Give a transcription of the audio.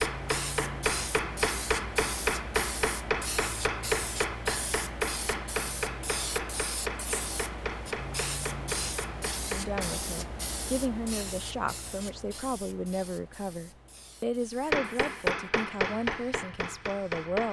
Down with her, giving her nerves a shock from which they probably would never recover. It is rather dreadful to think how one person can spoil the world.